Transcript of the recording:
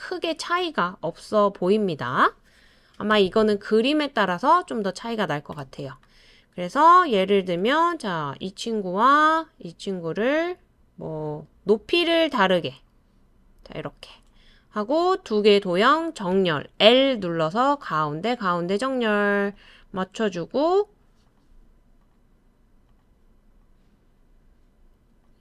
크게 차이가 없어 보입니다. 아마 이거는 그림에 따라서 좀 더 차이가 날 것 같아요. 그래서 예를 들면 자, 이 친구와 이 친구를 뭐 높이를 다르게 자, 이렇게 하고 두 개 도형 정렬 L 눌러서 가운데 정렬 맞춰주고